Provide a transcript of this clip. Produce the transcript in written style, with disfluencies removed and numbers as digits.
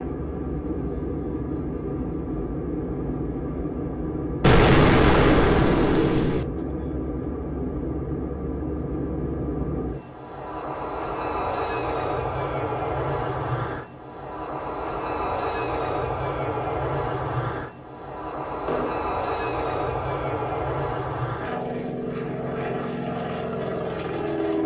(no speech)